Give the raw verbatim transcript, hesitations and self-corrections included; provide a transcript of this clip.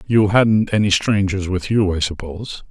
You hadn't any strangers with you, I suppose?